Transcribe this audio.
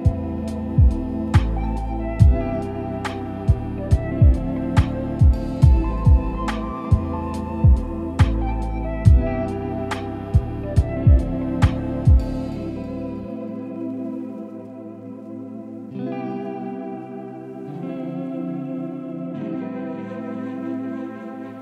(no speech)